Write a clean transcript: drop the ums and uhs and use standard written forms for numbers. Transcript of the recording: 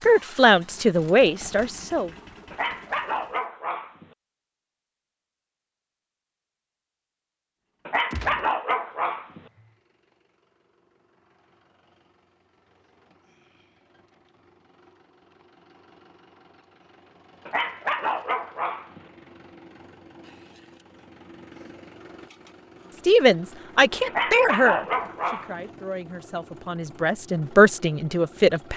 Skirt flounce to the waist are so Stevens, I can't bear her, she cried, throwing herself upon his breast and bursting into a fit of